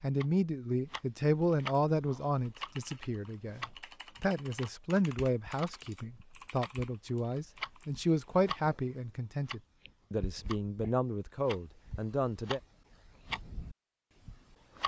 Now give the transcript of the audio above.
and immediately the table and all that was on it disappeared again. "That is a splendid way of housekeeping," thought Little Two Eyes, and she was quite happy and contented. "That is being benumbed with cold and done to death."